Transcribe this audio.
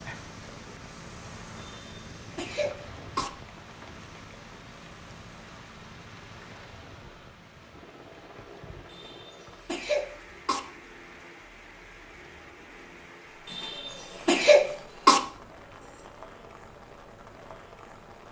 (no speech)